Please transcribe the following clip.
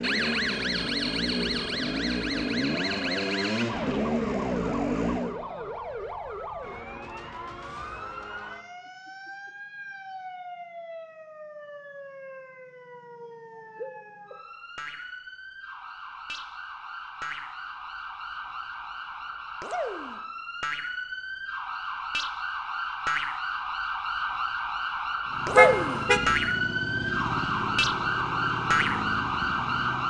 (no speech)